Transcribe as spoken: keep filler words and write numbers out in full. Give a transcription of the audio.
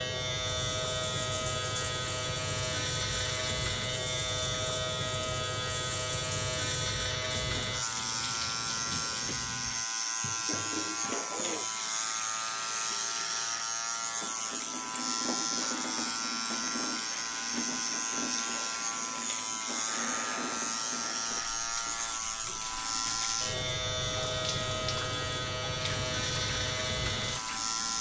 (no speech)